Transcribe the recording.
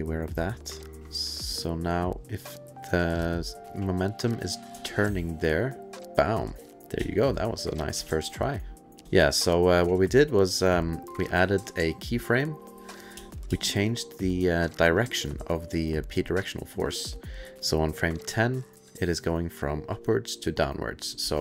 Aware of that. So now if the momentum is turning there, bam, there you go. That was a nice first try. Yeah, so what we did was we added a keyframe. We changed the direction of the p-directional force. So on frame 10, it is going from upwards to downwards. So